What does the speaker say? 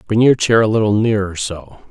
Bring your chair a little nearer so.